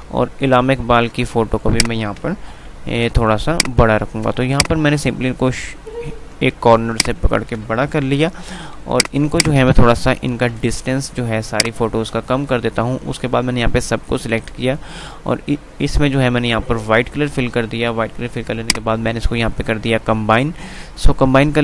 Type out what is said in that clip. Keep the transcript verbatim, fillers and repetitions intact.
और इलाम इकबाल की फ़ोटो को भी मैं यहाँ पर ए, थोड़ा सा बड़ा रखूँगा। तो यहाँ पर मैंने सिंपली इनको एक कॉर्नर से पकड़ के बड़ा कर लिया और इनको जो है मैं थोड़ा सा इनका डिस्टेंस जो है सारी फ़ोटोज़ का कम कर देता हूँ। उसके बाद मैंने यहाँ पे सबको सिलेक्ट किया और इसमें जो है मैंने यहाँ पर वाइट कलर फिल कर दिया। वाइट कलर फिल कर लेने के बाद मैंने इसको यहाँ पे कर दिया कंबाइन। सो कंबाइन कर